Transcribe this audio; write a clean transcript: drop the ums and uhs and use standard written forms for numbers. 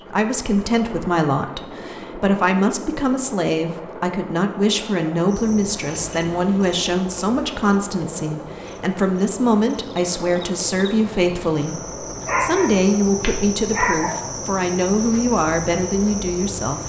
I was content with my lot, but if I must become a slave, I could not wish for a nobler mistress than one who has shown so much constancy, and from this moment I swear to serve you faithfully. Some day you will put me to the proof, for I know who you are better than you do yourself.